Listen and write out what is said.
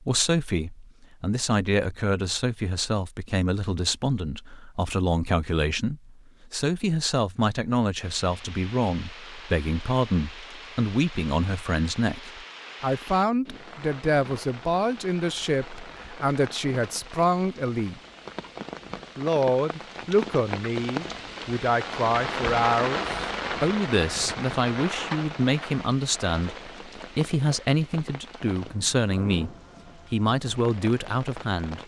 or Sophie, and this idea occurred as Sophie herself became a little despondent after long calculation. Sophie herself might acknowledge herself to be wrong, begging pardon, and weeping on her friend's neck. I found that there was a bulge in the ship and that she had sprung a leak. Lord, look on me, would I cry for hours? Only this, that I wish you would make him understand, if he has anything to do concerning me, he might as well do it out of hand.